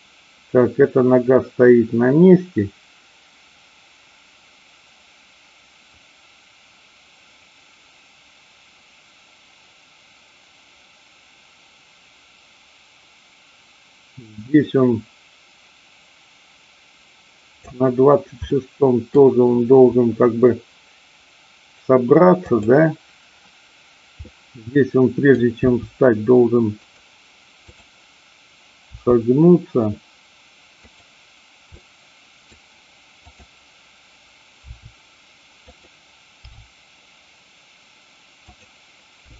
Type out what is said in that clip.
Так, эта нога стоит на месте. Здесь он на 26-м тоже он должен как бы собраться, да? Здесь он, прежде чем встать, должен согнуться.